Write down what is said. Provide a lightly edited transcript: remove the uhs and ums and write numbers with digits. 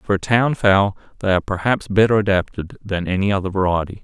For a town fowl, they are perhaps better adapted than any other variety.